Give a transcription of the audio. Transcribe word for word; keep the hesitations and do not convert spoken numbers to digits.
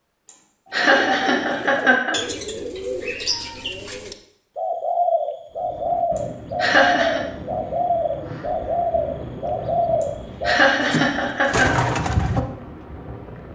(no speech)